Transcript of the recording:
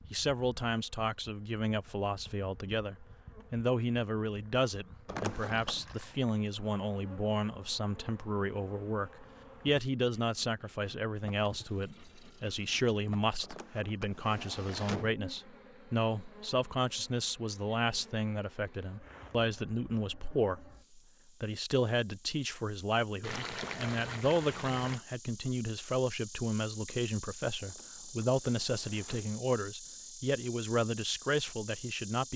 He several times talks of giving up philosophy altogether, and though he never really does it, and perhaps the feeling is one only born of some temporary overwork, yet he does not sacrifice everything else to it, as he surely must had he been conscious of his own greatness. No, self-consciousness was the last thing that affected him. He realized that Newton was poor, that he still had to teach for his livelihood, and that though the Crown had continued his fellowship to him as Lucasian professor, without the necessity of taking orders, yet it was rather disgraceful that he should not be